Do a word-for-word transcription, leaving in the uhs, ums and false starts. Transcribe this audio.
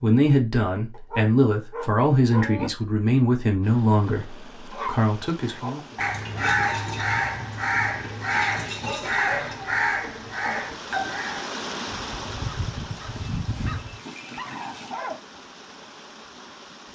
When they had done, and Lilith, for all his entreaties, would remain with him no longer, Karl took his phone.